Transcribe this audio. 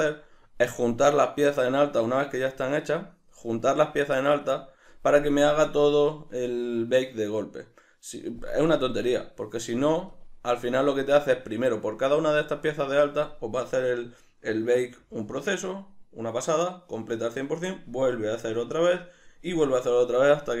es juntar las piezas en alta una vez que ya están hechas, juntar las piezas en alta para que me haga todo el bake de golpe. Es una tontería, porque si no, al final lo que te hace es primero, por cada una de estas piezas de alta, os va a hacer el bake un proceso, una pasada, completa al 100%, vuelve a hacer otra vez y vuelve a hacer otra vez hasta que